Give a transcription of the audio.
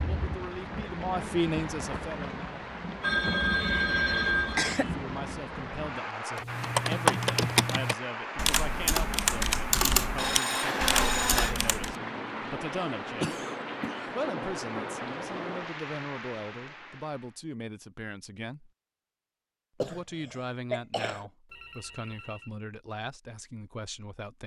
What would the relief be to my feelings as a fellow? I feel myself compelled to answer everything. I observe it because I can't help observing it. But I don't know, Jim. Well, in prison, it seems. I remembered the venerable elder. The Bible, too, made its appearance again. What are you driving at now? Raskolnikov muttered at last, asking the question without thinking.